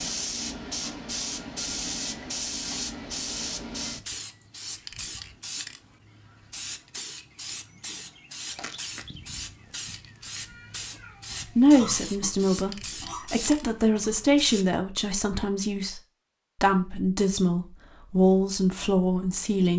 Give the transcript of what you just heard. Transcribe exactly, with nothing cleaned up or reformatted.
No, said Mister Milburn, except that there is a station there which I sometimes use. Damp and dismal, walls and floor and ceiling